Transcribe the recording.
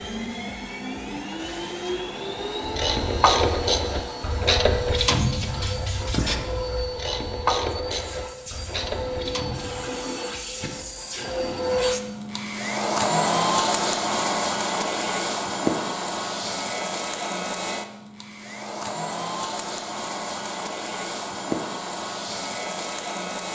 (no speech)